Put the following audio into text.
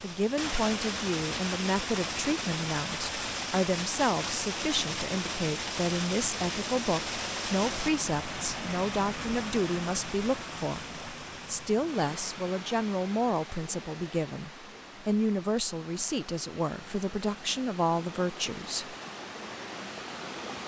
The given point of view and the method of treatment announced are themselves sufficient to indicate that in this ethical book no precepts, no doctrine of duty must be looked for. Still less will a general moral principle be given, an universal receipt, as it were, for the production of all the virtues.